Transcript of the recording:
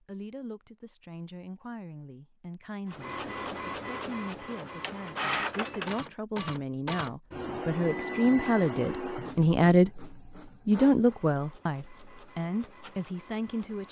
Alida looked at the stranger inquiringly and kindly, expecting an appeal for charity. This did not trouble him any now, but her extreme pallor did, and he added, "You don't look well." And, as he sank into a